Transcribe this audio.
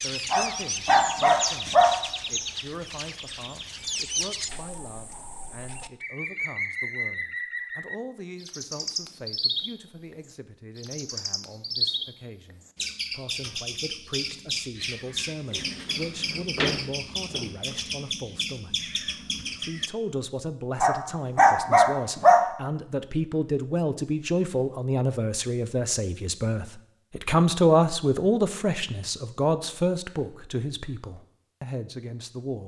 There are three things about sin. It purifies the heart, it works by love, and it overcomes the world. And all these results of faith are beautifully exhibited in Abraham on this occasion. Parson Playford preached a seasonable sermon, which would have been more heartily relished on a full stomach. He told us what a blessed time Christmas was, and that people did well to be joyful on the anniversary of their Saviour's birth. It comes to us with all the freshness of God's first book to his people. Heads against the wall.